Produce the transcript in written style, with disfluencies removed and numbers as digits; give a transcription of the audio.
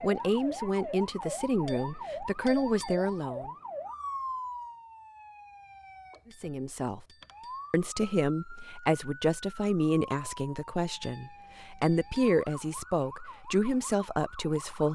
When Ames went into the sitting room, the colonel was there alone, introducing himself. To him, as would justify me in asking the question, and the peer, as he spoke, drew himself up to his full